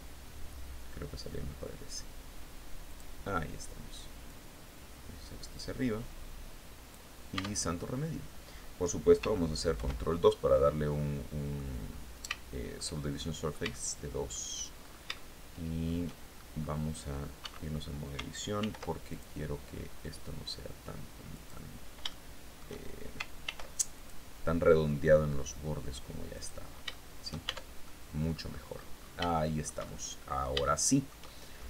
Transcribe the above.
Creo que salió mejor el S. Ahí estamos. Esto hacia arriba. Y santo remedio. Por supuesto vamos a hacer control 2 para darle un subdivision surface de 2. Y vamos a irnos a modo edición porque quiero que esto no sea tan redondeado en los bordes como ya estaba, ¿sí? Mucho mejor. Ahí estamos. Ahora sí.